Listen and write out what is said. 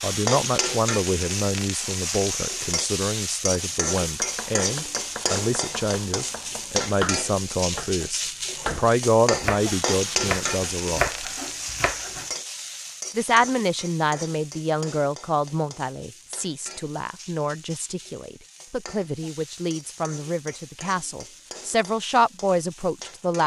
I do not much wonder we have no news from the Baltic, considering the state of the wind, and, unless it changes, it may be some time first. Pray God it may be good when it does arrive. This admonition neither made the young girl called Montalais cease to laugh nor gesticulate. The acclivity which leads from the river to the castle, several shop boys approached the